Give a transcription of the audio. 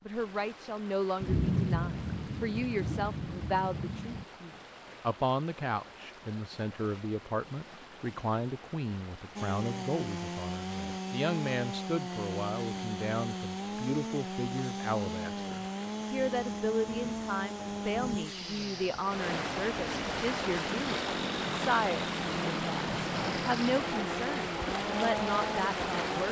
but her right shall no longer be denied, for you yourself have avowed the truth to me. Upon the couch in the center of the apartment reclined a queen with a crown of gold upon her head. The young man stood for a while looking down at the beautiful figure of Alabaster. Fear that ability and time will fail me to do you the honor and service which is your due. Sire, he replies, have no concern, and let not that thought worry